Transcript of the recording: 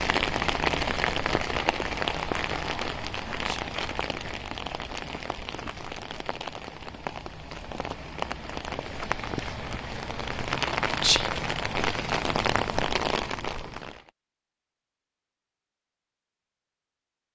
(no speech)